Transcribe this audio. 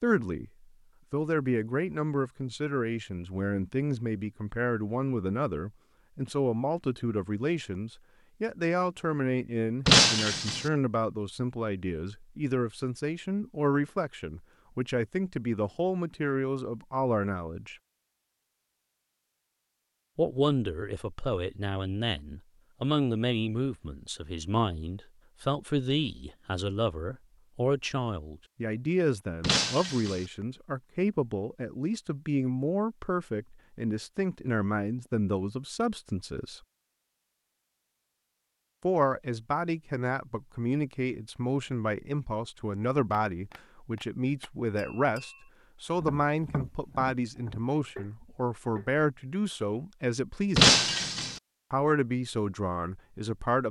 Thirdly, though there be a great number of considerations wherein things may be compared one with another, and so a multitude of relations, yet they all terminate in and are concerned about those simple ideas, either of sensation or reflection, which I think to be the whole materials of all our knowledge. What wonder if a poet now and then, among the many movements of his mind, felt for thee as a lover or a child? The ideas, then, of relations are capable at least of being more perfect and distinct in our minds than those of substances. For, as body cannot but communicate its motion by impulse to another body which it meets with at rest, so the mind can put bodies into motion, or forbear to do so, as it pleases. Power to be so drawn is a part of